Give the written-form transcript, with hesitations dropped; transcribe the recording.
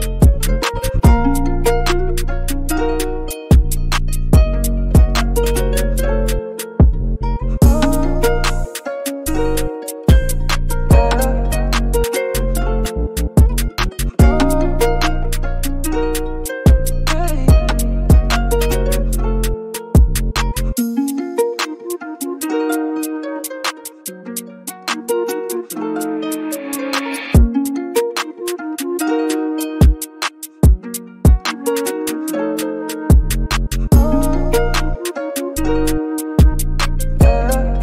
(no speech)